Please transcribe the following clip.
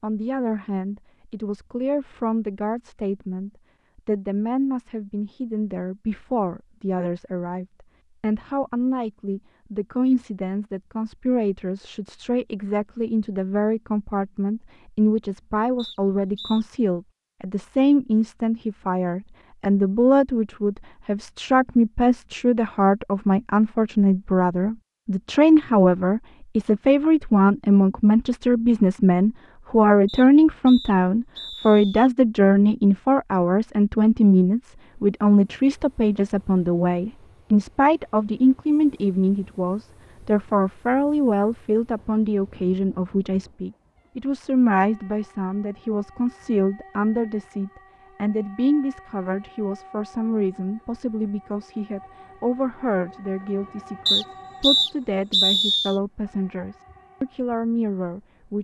On the other hand, it was clear from the guard's statement that the man must have been hidden there before the others arrived, and how unlikely the coincidence that conspirators should stray exactly into the very compartment in which a spy was already concealed. At the same instant he fired, and the bullet which would have struck me passed through the heart of my unfortunate brother. The train, however, is a favorite one among Manchester businessmen who are returning from town, for it does the journey in 4 hours and 20 minutes, with only 3 stoppages upon the way. In spite of the inclement evening it was, therefore, fairly well filled upon the occasion of which I speak. It was surmised by some that he was concealed under the seat, and that being discovered he was for some reason, possibly because he had overheard their guilty secrets, put to death by his fellow passengers. A circular mirror, which